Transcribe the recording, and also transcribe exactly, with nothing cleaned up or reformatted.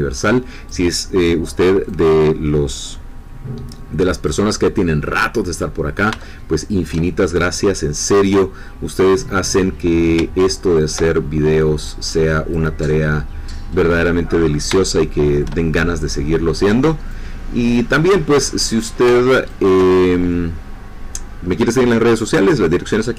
universal. Si es eh, usted de los de las personas que tienen ratos de estar por acá, pues infinitas gracias, en serio, ustedes hacen que esto de hacer videos sea una tarea verdaderamente deliciosa y que den ganas de seguirlo haciendo. Y también, pues, si usted eh, me quiere seguir en las redes sociales, las direcciones aquí